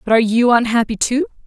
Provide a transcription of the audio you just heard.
But are you unhappy too?